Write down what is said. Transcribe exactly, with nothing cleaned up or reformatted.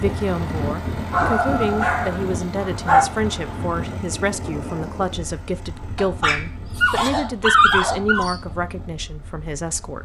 Vicky on board, concluding that he was indebted to his friendship for his rescue from the clutches of gifted Gilfrin, but neither did this produce any mark of recognition from his escort.